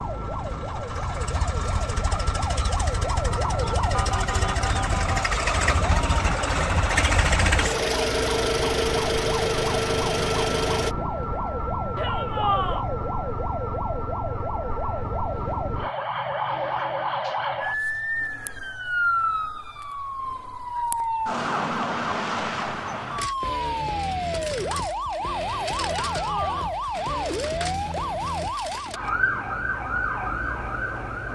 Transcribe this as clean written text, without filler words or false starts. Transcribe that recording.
(no speech)